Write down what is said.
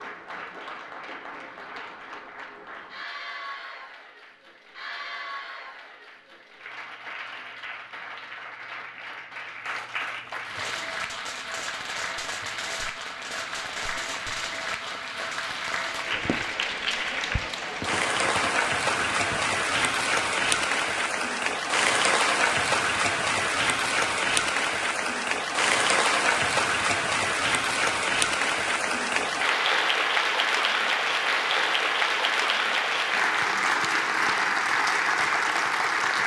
(no speech)